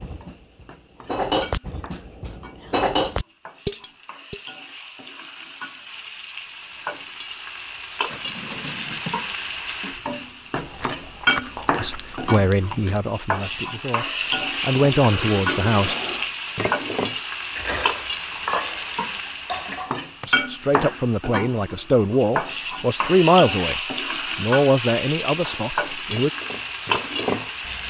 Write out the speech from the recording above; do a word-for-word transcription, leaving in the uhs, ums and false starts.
wherein he had often left it before, and went on towards the house. Straight up from the plain, like a stone wall, was three miles away, nor was there any other spot in which